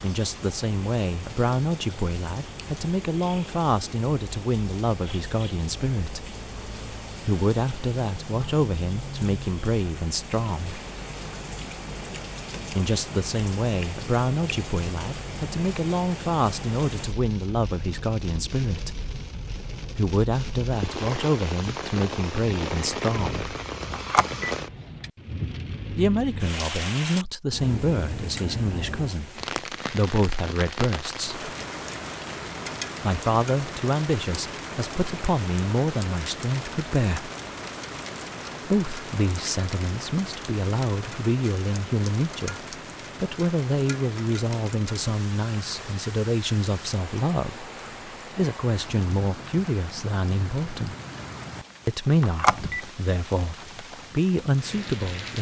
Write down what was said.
In just the same way, a brown Ojibwe lad had to make a long fast in order to win the love of his guardian spirit, who would after that watch over him to make him brave and strong. In just the same way, a brown Ojibwe lad had to make a long fast in order to win the love of his guardian spirit, who would after that watch over him to make him brave and strong. The American robin is not the same bird as his English cousin, though both have red breasts. My father, too ambitious, has put upon me more than my strength could bear. Both these sentiments must be allowed real in human nature, but whether they will resolve into some nice considerations of self-love is a question more curious than important. It may not, therefore, be unsuitable